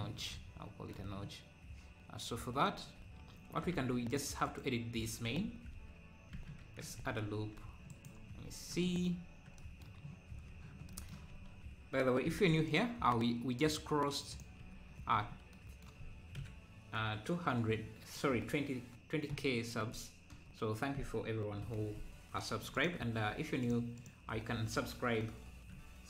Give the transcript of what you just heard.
notch. I'll call it a notch. So for that, what we can do, we just have to edit this main. Let's add a loop. Let me see. By the way, if you're new here, we just crossed 20k subs. So thank you for everyone who has subscribed, and if you're new, you can subscribe